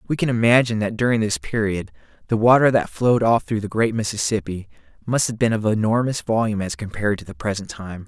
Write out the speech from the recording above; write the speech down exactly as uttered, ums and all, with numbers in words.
We can imagine that during this period, the water that flowed off through the Great Mississippi must have been of enormous volume as compared to the present time.